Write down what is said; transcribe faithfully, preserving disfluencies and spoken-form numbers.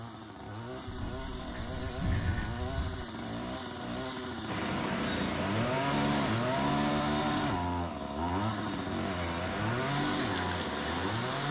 (no speech)